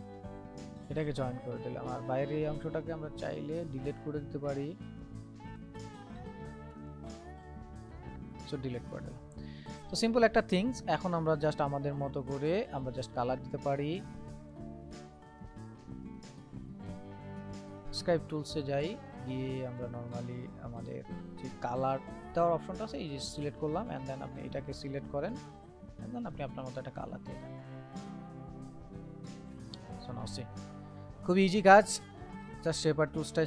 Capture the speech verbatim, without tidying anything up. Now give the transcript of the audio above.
এটাকে জয়েন করে দিলাম। আর বাইরের এই অংশটাকে আমরা চাইলে ডিলিট করে দিতে পারি, সো ডিলিট করে দিলাম। তো সিম্পল একটা থিংস। এখন আমরা জাস্ট আমাদের মতো করে আমরা জাস্ট কালার দিতে পারি। স্কাইপ টুলসে যাই, গিয়ে আমরা নরমালি আমাদের যে কালার দেওয়ার অপশনটা আছে এই যে সিলেক্ট করলাম, এন্ড দেন আপনি এটাকে সিলেক্ট করেন, এন্ড দেন আপনি আপনার মতো একটা কালার দিয়ে দেন। সো নাও সি খুব ইজি কাজ, জাস্ট শেপার টুলসটা